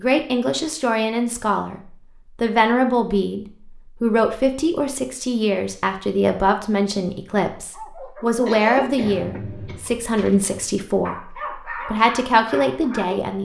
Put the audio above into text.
Great English historian and scholar, the Venerable Bede, who wrote 50 or 60 years after the above-mentioned eclipse, was aware of the year 664, but had to calculate the day and the